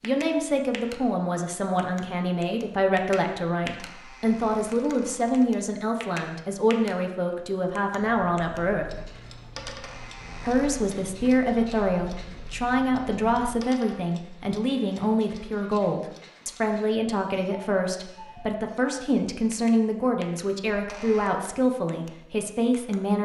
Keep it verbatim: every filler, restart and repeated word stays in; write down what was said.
Your namesake of the poem was a somewhat uncanny maid, if I recollect aright, and thought as little of seven years in Elfland as ordinary folk do of half an hour on upper earth. Hers was the spear of Ithuriel, trying out the dross of everything, and leaving only the pure gold. It's friendly and talkative at first, but at the first hint concerning the Gordons which Eric threw out skillfully, his face and manner